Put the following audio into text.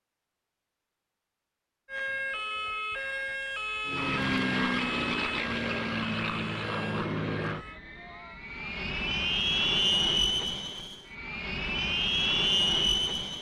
(no speech)